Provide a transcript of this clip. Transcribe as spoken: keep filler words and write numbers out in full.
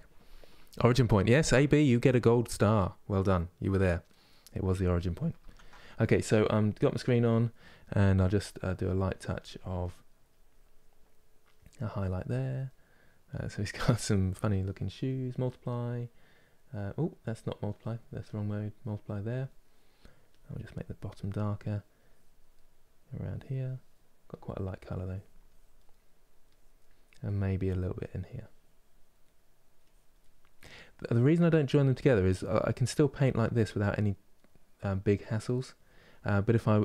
Origin point. Yes, A B, you get a gold star. Well done. You were there. It was the origin point. Okay, so I've um, got my screen on, and I'll just uh, do a light touch of a highlight there. Uh, so he's got some funny looking shoes. Multiply. Uh, oh, that's not multiply. That's the wrong mode. Multiply there. I'll just make the bottom darker. Around here. Got quite a light colour though. And maybe a little bit in here. The reason I don't join them together is I can still paint like this without any uh, big hassles, uh, but if I